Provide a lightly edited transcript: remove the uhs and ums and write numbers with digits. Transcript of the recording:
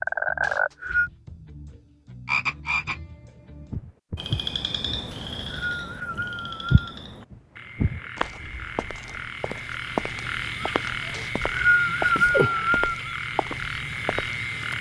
(no speech)